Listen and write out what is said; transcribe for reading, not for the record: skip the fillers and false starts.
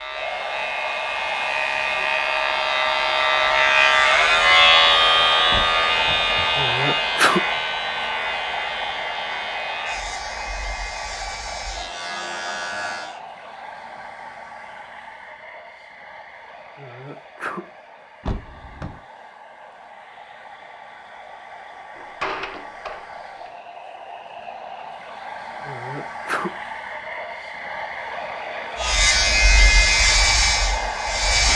(no speech)